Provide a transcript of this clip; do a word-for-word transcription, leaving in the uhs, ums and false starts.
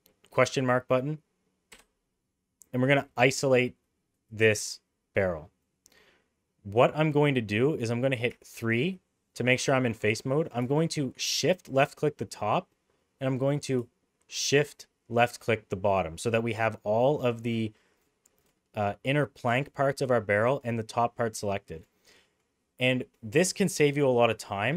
question mark button. And we're going to isolate this barrel. What I'm going to do is I'm going to hit three to make sure I'm in face mode. I'm going to shift left click the top, and I'm going to shift left click the bottom so that we have all of the uh, inner plank parts of our barrel and the top part selected. And this can save you a lot of time.